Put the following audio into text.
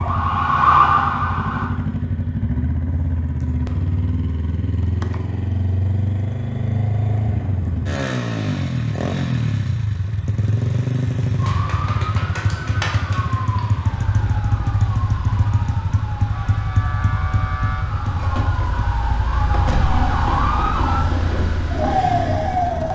(no speech)